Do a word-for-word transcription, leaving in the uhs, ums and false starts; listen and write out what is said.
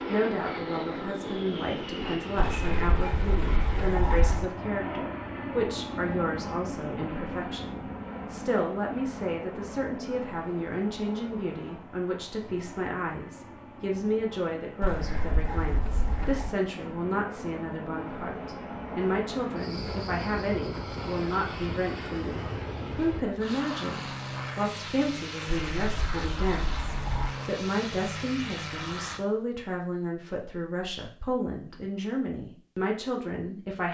No doubt the love of husband and wife depends less on outward beauty than on graces of character, which are yours also in perfection. Still let me say that the certainty of having your unchanging beauty on which to feast my eyes, gives me a joy that grows with every glance. This century will not see another Bonaparte, and my children, if I have any, will not be rent from me. Who could have imagined, whilst fancy was leading us to giddy dance, that my destined husband was slowly travelling on foot through Russia, Poland, and Germany? My children, if I